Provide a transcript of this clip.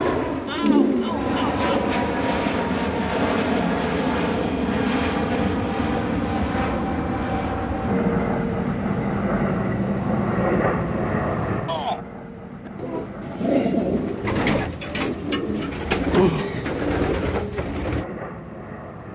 Ow! Ow! Ow! Ow! Oh!